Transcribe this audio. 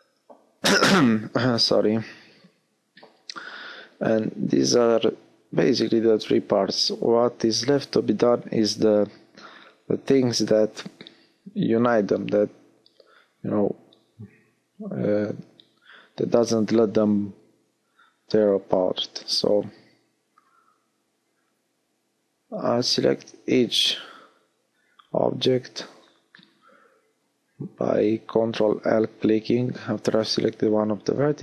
sorry. And these are basically the three parts. What is left to be done is the things that unite them, that that doesn't let them tear apart. So I select each object by Ctrl L clicking after I've selected one of the vertices.